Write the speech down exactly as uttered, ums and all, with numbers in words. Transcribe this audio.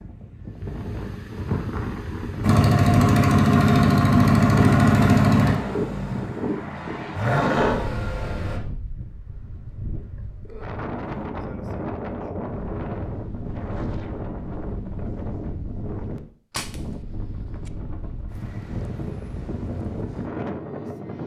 (no speech)